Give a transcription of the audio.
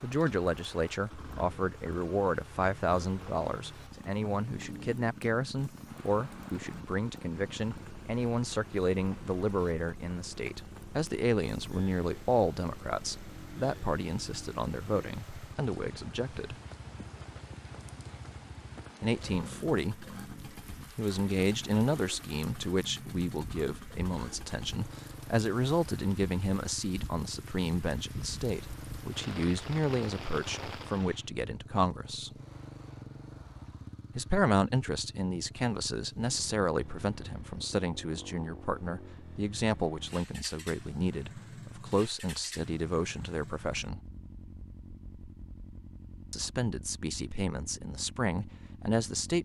The Georgia legislature offered a reward of $5,000 to anyone who should kidnap Garrison or who should bring to conviction anyone circulating the Liberator in the state. As the aliens were nearly all Democrats, that party insisted on their voting, and the Whigs objected. In 1840, he was engaged in another scheme to which we will give a moment's attention, as it resulted in giving him a seat on the Supreme Bench of the state, which he used merely as a perch from which to get into Congress. His paramount interest in these canvasses necessarily prevented him from setting to his junior partner the example which Lincoln so greatly needed, of close and steady devotion to their profession. Suspended specie payments in the spring, and as the state